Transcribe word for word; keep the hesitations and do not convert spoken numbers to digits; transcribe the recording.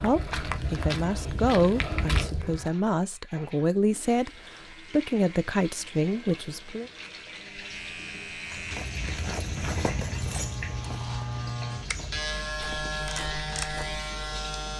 Well, if I must go, I suppose I must, Uncle Wiggily said, looking at the kite string, which was pretty.